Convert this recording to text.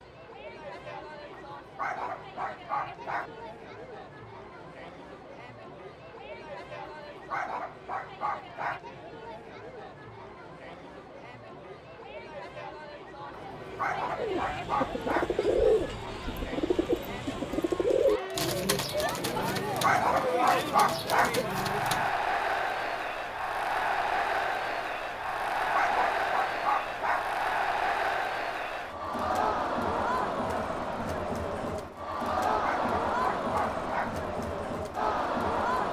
(no speech)